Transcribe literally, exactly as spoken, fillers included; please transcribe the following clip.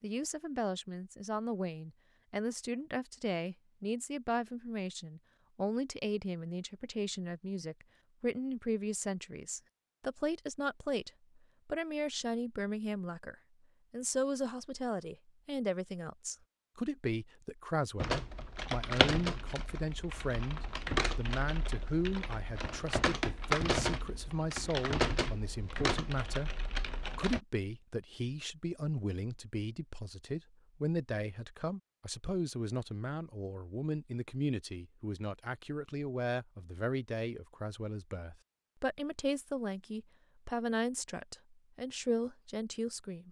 The use of embellishments is on the wane, and the student of today needs the above information only to aid him in the interpretation of music written in previous centuries. The plate is not plate, but a mere shiny Birmingham lacquer, and so is the hospitality and everything else. Could it be that Crasweller, my own confidential friend, the man to whom I had trusted the very secrets of my soul on this important matter, could it be that he should be unwilling to be deposited when the day had come? I suppose there was not a man or a woman in the community who was not accurately aware of the very day of Crasweller's birth, but imitates the lanky Pavonine strut and shrill genteel scream.